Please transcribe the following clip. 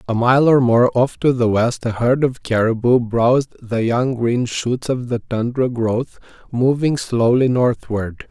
A mile or more off to the west, a herd of caribou browsed the young green shoots of the tundra growth, moving slowly northward.